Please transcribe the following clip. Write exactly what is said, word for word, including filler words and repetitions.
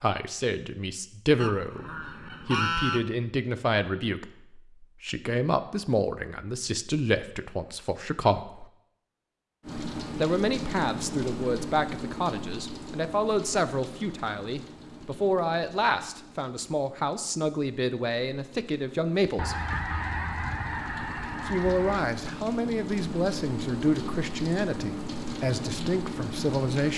"I said Miss Devereux," he repeated in dignified rebuke. "She came up this morning and the sister left at once for Chicago." There were many paths through the woods back of the cottages, and I followed several futilely, before I at last found a small house snugly bid away in a thicket of young maples. If you will arise, how many of these blessings are due to Christianity, as distinct from civilization?